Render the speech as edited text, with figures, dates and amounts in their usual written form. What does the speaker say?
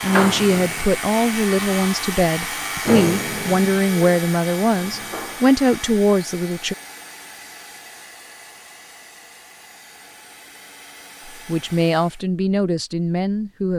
and when she had put all her little ones to bed, we, wondering where the mother was, went out towards the little church, which may often be noticed in men who have